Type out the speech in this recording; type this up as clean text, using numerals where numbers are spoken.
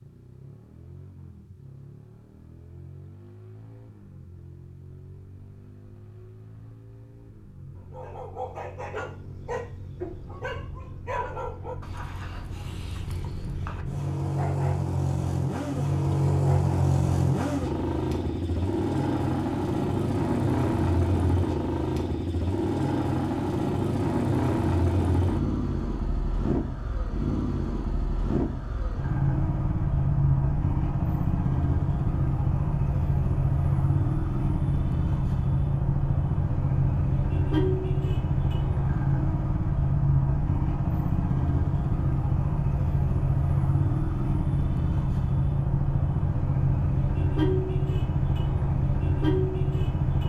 (no speech)